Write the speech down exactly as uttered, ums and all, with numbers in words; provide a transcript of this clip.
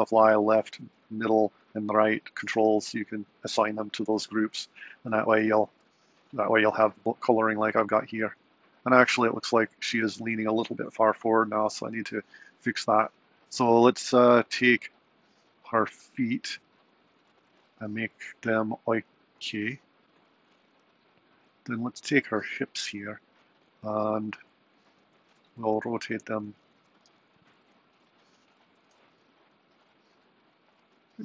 apply left, middle, and right controls. You can assign them to those groups, and that way you'll that way you'll have coloring like I've got here. And actually, it looks like she is leaning a little bit far forward now, so I need to fix that. So let's uh, take her feet and make them okay. Then let's take her hips here and we'll rotate them